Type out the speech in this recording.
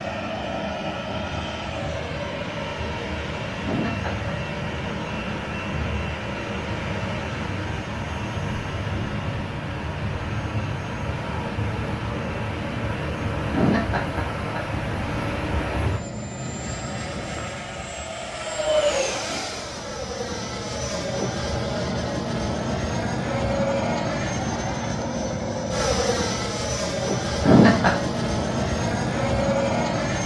(no speech)